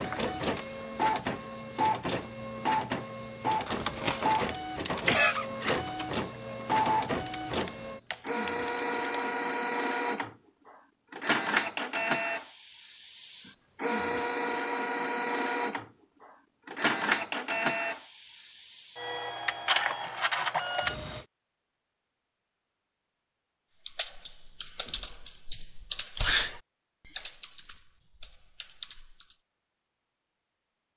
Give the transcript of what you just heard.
(no speech)